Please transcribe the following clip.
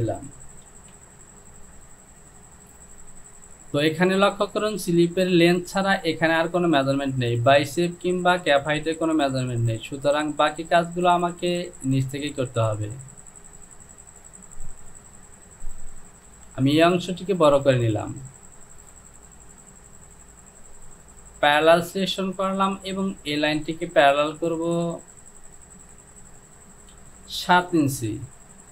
দিলাম। তো এখানে লক্ষ্য করুন স্লিপের লেন্থ ছাড়া এখানে আর কোনো মেজারমেন্ট নেই, বাইসেপ কিংবা ক্যাপ হাইটের কোনো মেজারমেন্ট নেই, সুতরাং বাকি কাজগুলো আমাকে নিচ থেকেই করতে হবে। আমি এই অংশটিকে বড় করে নিলাম, প্যারালাল সিলেকশন করলাম এবং এই লাইনটিকে প্যারালাল করব 7 ইঞ্চি।